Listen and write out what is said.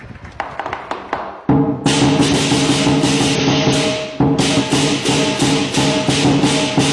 (no speech)